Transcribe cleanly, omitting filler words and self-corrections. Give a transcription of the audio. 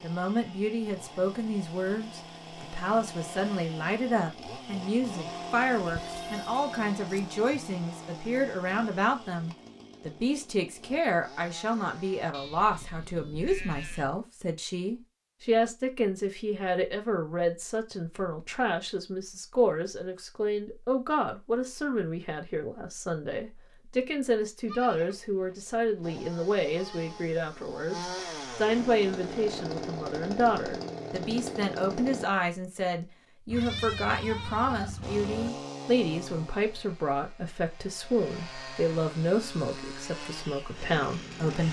The moment Beauty had spoken these words, the palace was suddenly lighted up, and music, fireworks, and all kinds of rejoicings appeared around about them. "The Beast takes care I shall not be at a loss how to amuse myself," said she. She asked Dickens if he had ever read such infernal trash as Mrs. Gore's, and exclaimed, "Oh God, what a sermon we had here last Sunday!" Dickens and his 2 daughters, who were decidedly in the way, as we agreed afterwards, dined by invitation with the mother and daughter. The Beast then opened his eyes and said, "You have forgot your promise, Beauty." Ladies, when pipes are brought, affect to swoon. They love no smoke except the smoke of pound. Open